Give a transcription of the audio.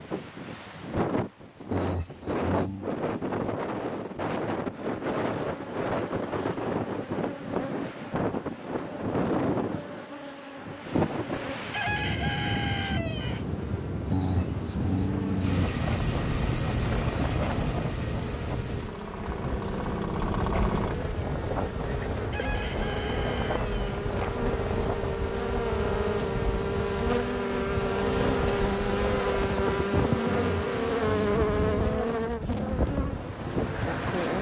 (no speech)